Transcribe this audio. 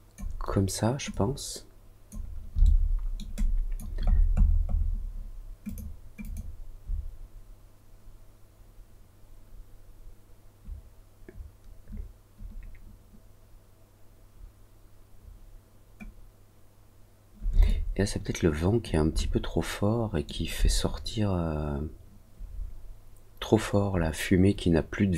comme ça, je pense. Et là, c'est peut-être le vent qui est un petit peu trop fort et qui fait sortir trop fort la fumée qui n'a plus de